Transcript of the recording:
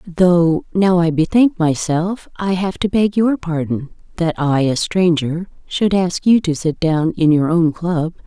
Though now I bethink myself, I have to beg your pardon, that I, a stranger, should ask you to sit down in your own club,